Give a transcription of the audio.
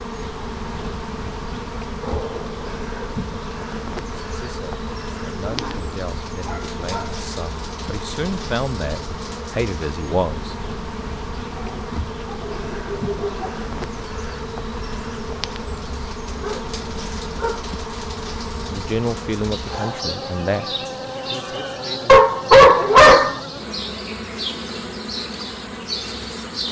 No doubt that his land would suffer, but he soon found that, hated as he was, the general feeling of the country, and that